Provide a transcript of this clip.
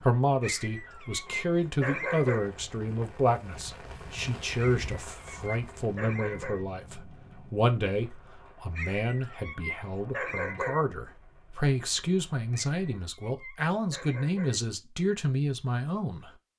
Her modesty was carried to the other extreme of blackness. She cherished a frightful memory of her life. One day, a man had beheld her garter. "Pray excuse my anxiety, Miss Gwilt. Alan's good name is as dear to me as my own."